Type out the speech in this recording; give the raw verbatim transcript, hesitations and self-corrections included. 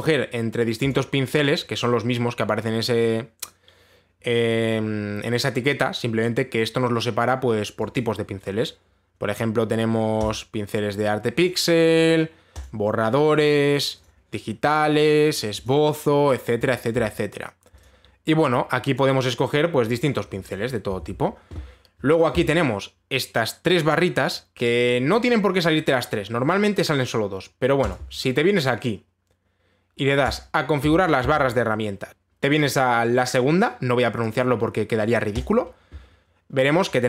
coger entre distintos pinceles, que son los mismos que aparecen en ese... Eh, en esa etiqueta, simplemente que esto nos lo separa pues por tipos de pinceles. Por ejemplo, tenemos pinceles de arte pixel, borradores, digitales, esbozo, etcétera, etcétera, etcétera. Y bueno, aquí podemos escoger pues distintos pinceles de todo tipo. Luego aquí tenemos estas tres barritas que no tienen por qué salirte las tres, normalmente salen solo dos, pero bueno, si te vienes aquí y le das a configurar las barras de herramientas, te vienes a la segunda, no voy a pronunciarlo porque quedaría ridículo, veremos que